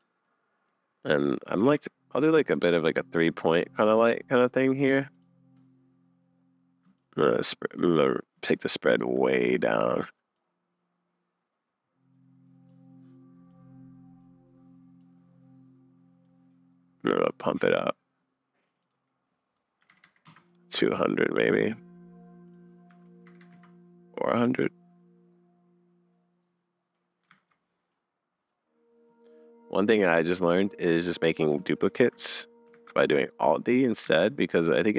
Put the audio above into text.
And I'll do like a bit of like a 3-point kind of light kind of thing here. I'm gonna take the spread way down. I'm gonna pump it up. 200 maybe. 400. 1 thing I just learned is just making duplicates by doing Alt-D instead, because I think